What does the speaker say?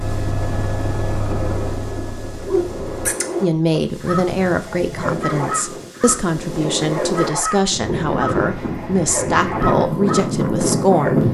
Ian made with an air of great confidence. This contribution to the discussion, however, Miss Stackpole rejected with scorn.